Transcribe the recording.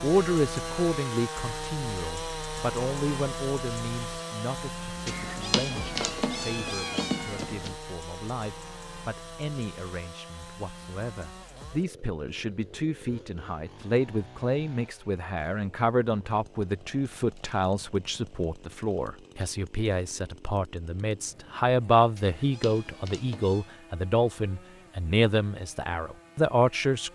Order is accordingly continual, but only when order means not a specific arrangement favorable to a given form of life, but any arrangement whatsoever. These pillars should be 2 feet in height, laid with clay mixed with hair and covered on top with the 2-foot tiles which support the floor. Cassiopeia is set apart in the midst, high above the he-goat or the eagle and the dolphin, and near them is the arrow. The archers